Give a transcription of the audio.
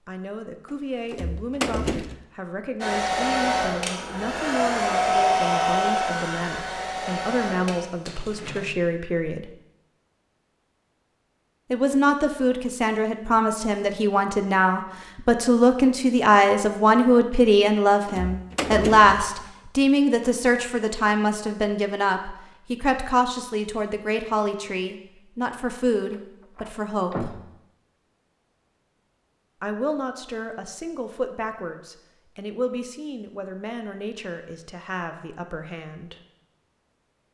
I know that Cuvier and Blumenbach have recognized in these bones nothing more remarkable than the bones of the mammoth and other mammals of the post-tertiary period. It was not the food Cassandra had promised him that he wanted now, but to look into the eyes of one who would pity and love him. At last, deeming that the search for the time must have been given up, he crept cautiously toward the great holly tree, not for food, but for hope. I will not stir a single foot backwards, and it will be seen whether man or nature is to have the upper hand.